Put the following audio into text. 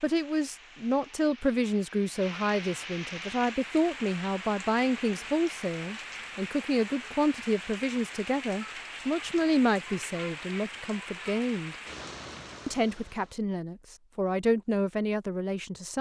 But it was not till provisions grew so high this winter that I bethought me how by buying things wholesale and cooking a good quantity of provisions together, much money might be saved and much comfort gained. Content with Captain Lennox, for I don't know of any other relation to